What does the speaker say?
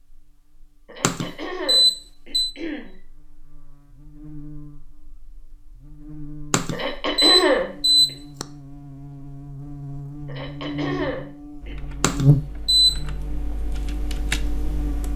(no speech)